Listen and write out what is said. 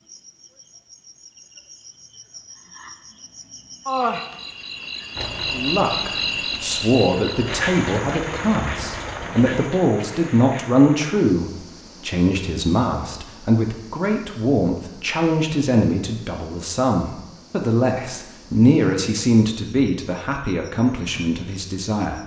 Luck swore that the table had a cast, and that the balls did not run true, changed his mast, and with great warmth challenged his enemy to double the sum. Nevertheless, near as he seemed to be to the happy accomplishment of his desire,